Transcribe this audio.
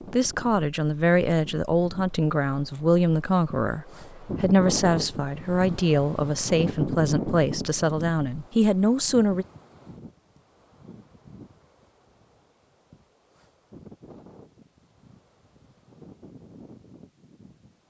This cottage, on the very edge of the old hunting grounds of William the Conqueror, had never satisfied her ideal of a safe and pleasant place to settle down in. He had no sooner